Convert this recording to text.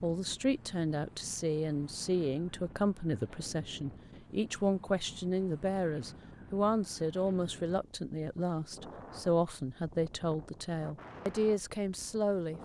All the street turned out to see and seeing to accompany the procession, each one questioning the bearers, who answered almost reluctantly at last, so often had they told the tale. Ideas came slowly,